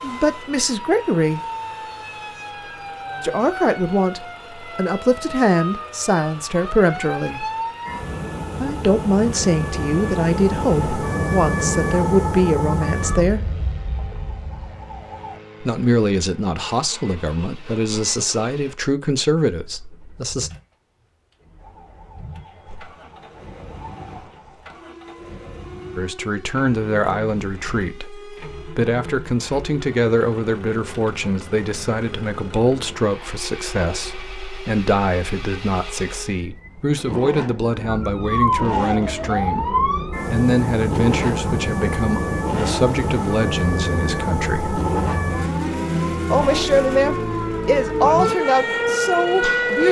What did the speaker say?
But, Mrs. Gregory... Mr. Arkwright would want... An uplifted hand silenced her peremptorily. I don't mind saying to you that I did hope once that there would be a romance there. Not merely is it not hostile to government, but it is a society of true conservatives. This is... to return to their island retreat. But after consulting together over their bitter fortunes, they decided to make a bold stroke for success and die if it did not succeed. Bruce avoided the Bloodhound by wading through a running stream, and then had adventures which have become the subject of legends in his country. Oh, Miss Shirley, ma'am, it has all turned out so beautiful.